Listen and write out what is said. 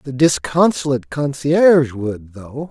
The disconsolate concierge would, though.